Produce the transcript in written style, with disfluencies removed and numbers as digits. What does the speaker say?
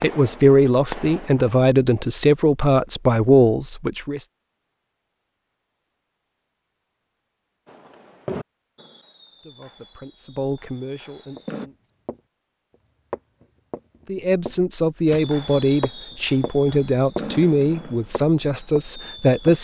It was very lofty and divided into several parts by walls which rested. Of the principal commercial incidents. The absence of the able-bodied, she pointed out to me with some justice that this